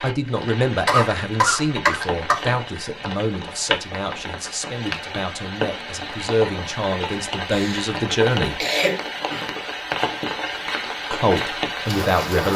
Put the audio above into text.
I did not remember ever having seen it before. Doubtless at the moment of setting out she had suspended it about her neck as a preserving charm against the dangers of the journey. Cold and without revelation.